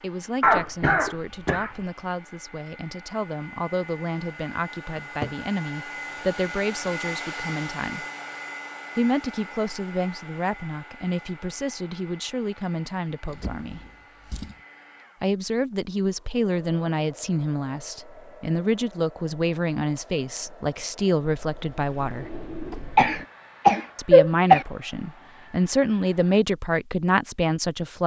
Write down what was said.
It was like Jackson and Stuart to drop from the clouds this way and to tell them, although the land had been occupied by the enemy, that their brave soldiers would come in time. He meant to keep close to the banks of the Rappahannock, and if he persisted he would surely come in time to Pope's army. I observed that he was paler than when I had seen him last, and the rigid look was wavering on his face, like steel reflected by water. To be a minor portion, and certainly the major part could not span such a flood